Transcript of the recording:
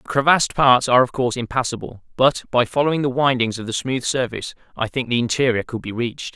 Crevassed parts are of course impassable, but by following the windings of the smooth surface, I think the interior could be reached.